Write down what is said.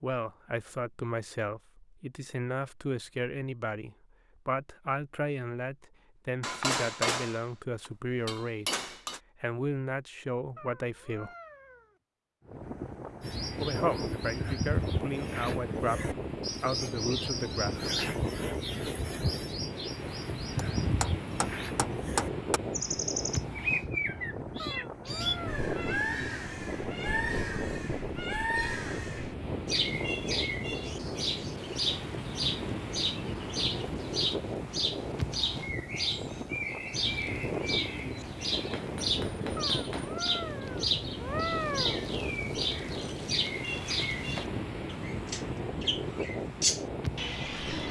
Well, I thought to myself, it is enough to scare anybody, but I'll try and let them see that I belong to a superior race, and will not show what I feel. Overhaul the brake trigger, pulling a white grab out of the roots of the grass.